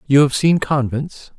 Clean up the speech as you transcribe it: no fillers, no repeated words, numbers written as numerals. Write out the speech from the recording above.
You have seen convents,